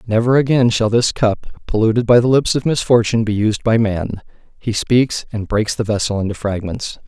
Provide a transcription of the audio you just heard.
Never again shall this cup, polluted by the lips of misfortune, be used by man. He speaks and breaks the vessel into fragments.